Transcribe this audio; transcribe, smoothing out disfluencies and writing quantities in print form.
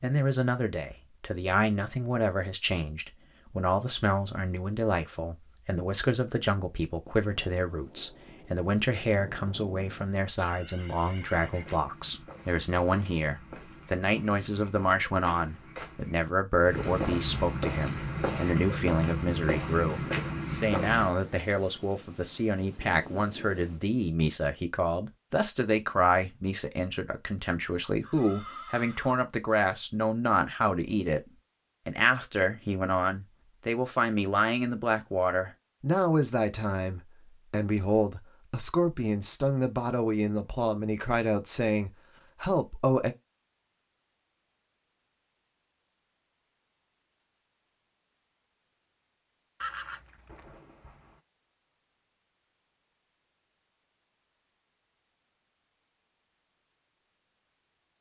Then there is another day. To the eye nothing whatever has changed, when all the smells are new and delightful, and the whiskers of the jungle people quiver to their roots, and the winter hair comes away from their sides in long, draggled locks. There is no one here. The night noises of the marsh went on, but never a bird or beast spoke to him, and the new feeling of misery grew. Say now that the hairless wolf of the Seonee pack once herded thee, Misa, he called. Thus do they cry, Misa answered contemptuously, who, having torn up the grass, know not how to eat it. And after, he went on, they will find me lying in the black water. Now is thy time. And behold, a scorpion stung the Badawi in the palm, and he cried out, saying, Help, O